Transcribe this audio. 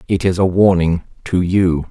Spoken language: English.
It is a warning to you.